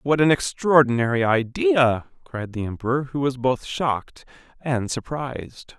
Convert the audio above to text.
"What an extraordinary idea!" cried the Emperor, who was both shocked and surprised.